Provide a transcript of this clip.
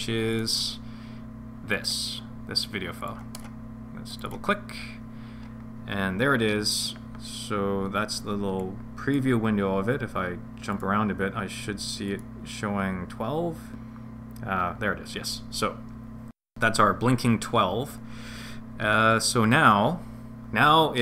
is this video file. Let's double click, and there it is. So that's the little preview window of it. If I jump around a bit, I should see it showing 12. There it is, yes. So that's our blinking 12. So now